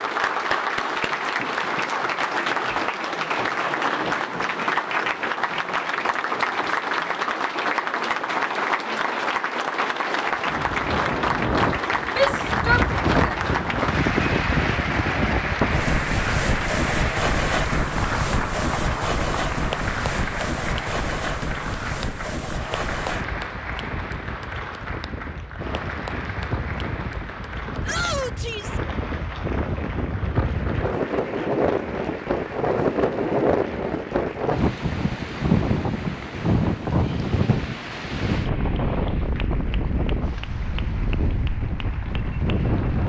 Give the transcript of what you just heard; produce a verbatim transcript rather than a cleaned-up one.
(no speech)